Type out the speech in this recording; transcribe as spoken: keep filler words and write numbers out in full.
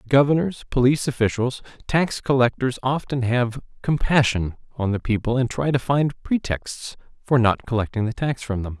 Governors, police officials, tax collectors often have compassion on the people and try to find pretexts for not collecting the tax from them.